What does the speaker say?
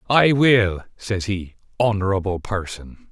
"I will," says he, "honourable person."